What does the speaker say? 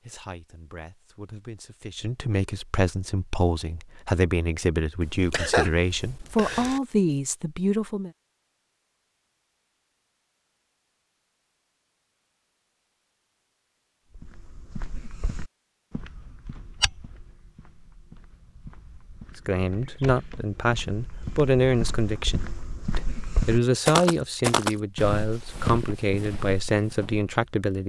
His height and breadth would have been sufficient to make his presence imposing, had they been exhibited with due consideration. For all these, the beautiful exclaimed, not in passion, but in earnest conviction. It was a sigh of sympathy with Giles, complicated by a sense of the intractability